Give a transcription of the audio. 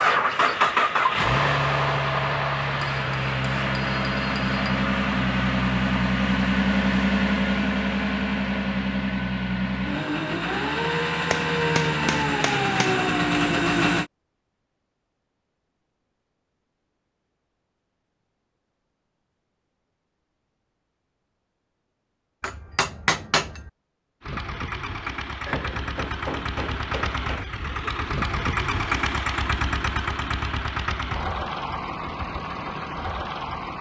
(no speech)